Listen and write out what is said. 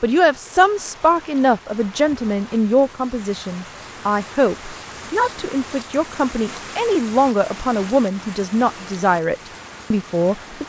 but you have some spark enough of a gentleman in your composition, I hope, not to inflict your company any longer upon a woman who does not desire it. Before, but